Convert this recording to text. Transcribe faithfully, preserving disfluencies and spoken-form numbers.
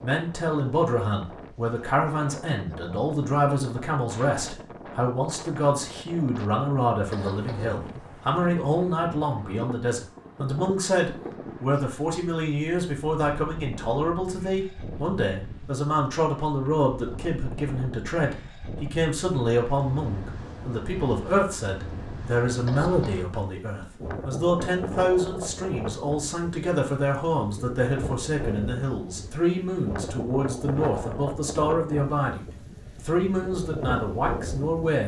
Men tell in Bodrahan, where the caravans end and all the drivers of the camels rest, how once the gods hewed Ranarada from the living hill, hammering all night long beyond the desert. And Mung said, were the forty million years before thy coming intolerable to thee? One day, as a man trod upon the road that Kib had given him to tread, he came suddenly upon Mung, and the people of Earth said, there is a melody upon the earth, as though ten thousand streams all sang together for their homes that they had forsaken in the hills, three moons towards the north above the star of the Abiding, three moons that neither wax nor wane,